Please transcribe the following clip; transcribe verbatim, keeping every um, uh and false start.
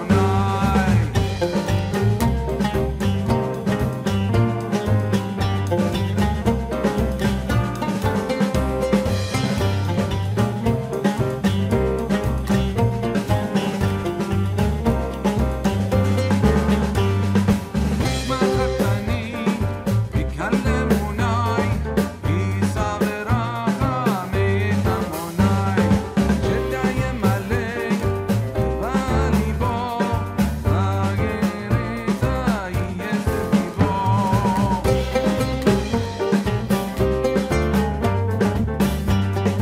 (no speech)